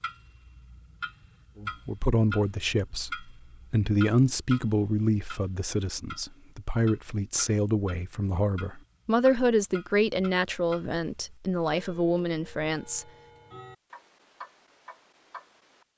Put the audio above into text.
were put on board the ships, and to the unspeakable relief of the citizens, the pirate fleet sailed away from the harbor. Motherhood is the great and natural event in the life of a woman in France.